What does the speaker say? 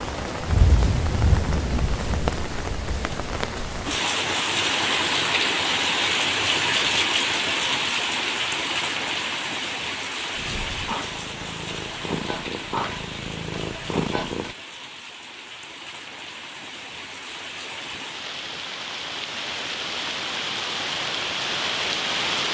(no speech)